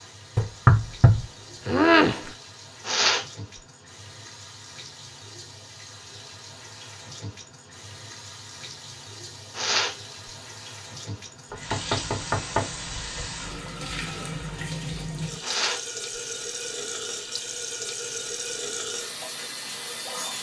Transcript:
(no speech)